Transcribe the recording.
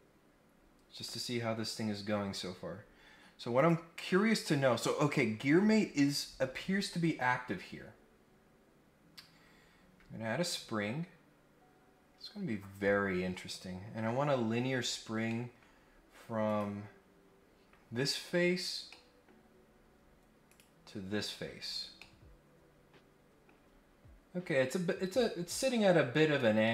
just to see how this thing is going so far. So what I'm curious to know, so okay, GearMate appears to be active here. I'm gonna add a spring. It's gonna be very interesting. And I want a linear spring from this face to this face. Okay, it's sitting at a bit of an angle.